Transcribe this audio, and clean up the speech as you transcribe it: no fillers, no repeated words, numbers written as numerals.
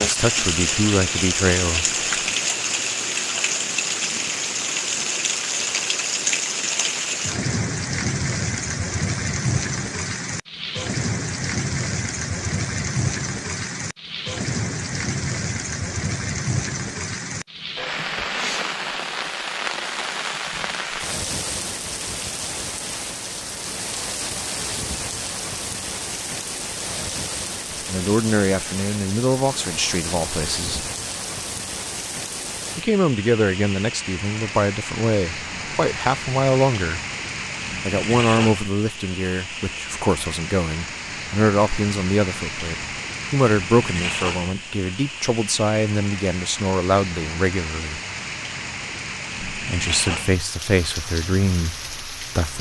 This touch would be too like a betrayal. An ordinary afternoon in the middle of Oxford Street, of all places. We came home together again the next evening, but by a different way, quite half a mile longer. I got one arm over the lifting gear, which of course wasn't going, and heard Hopkins on the other footplate. He muttered brokenly for a moment, gave a deep, troubled sigh, and then began to snore loudly and regularly. And she stood face to face with her dream.